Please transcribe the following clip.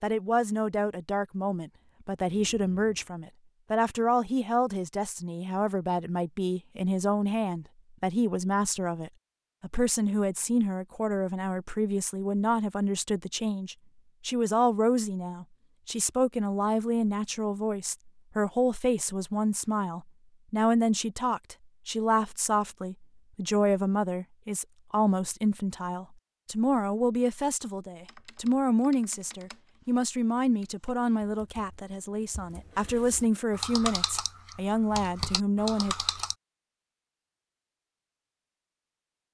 that it was no doubt a dark moment, but that he should emerge from it, that after all he held his destiny, however bad it might be, in his own hand, that he was master of it. A person who had seen her a quarter of an hour previously would not have understood the change. She was all rosy now. She spoke in a lively and natural voice. Her whole face was one smile. Now and then she talked. She laughed softly. The joy of a mother is almost infantile. "Tomorrow will be a festival day. Tomorrow morning, sister, you must remind me to put on my little cap that has lace on it." After listening for a few minutes, a young lad to whom no one had